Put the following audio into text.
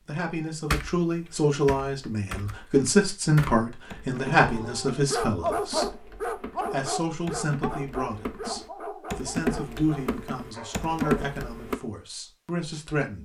The happiness of a truly socialized man consists in part in the happiness of his fellows. As social sympathy broadens, the sense of duty becomes a stronger economic force. Progress is threatened